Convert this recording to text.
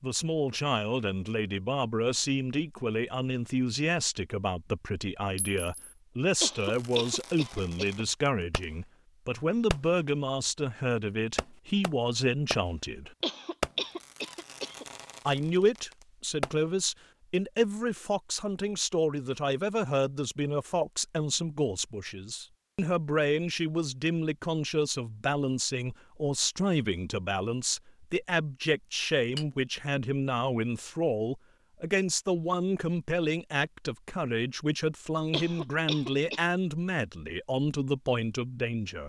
The small child and Lady Barbara seemed equally unenthusiastic about the pretty idea. Lester was openly discouraging, but when the burgomaster heard of it, he was enchanted. "I knew it," said Clovis. "In every fox-hunting story that I've ever heard there's been a fox and some gorse-bushes." In her brain she was dimly conscious of balancing, or striving to balance, the abject shame which had him now in thrall, against the one compelling act of courage which had flung him grandly and madly on to the point of danger.